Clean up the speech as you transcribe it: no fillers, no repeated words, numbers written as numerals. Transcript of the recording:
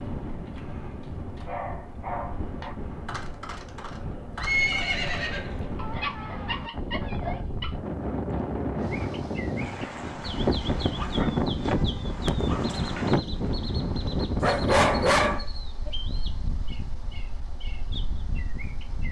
(no speech)